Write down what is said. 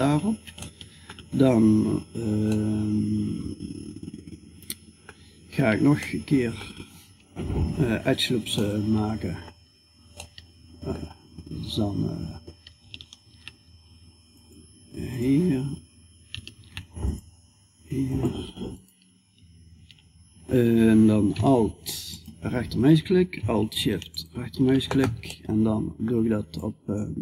daarop. Dan ga ik nog een keer edge loops maken. Dus dan hier. En dan Alt rechtermuisklik, Alt Shift rechtermuisklik en dan doe ik dat op